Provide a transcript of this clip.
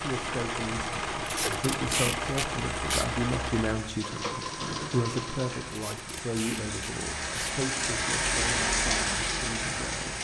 Put yourself fortunate that you lucky mount you who has a perfect life to throw you overboard.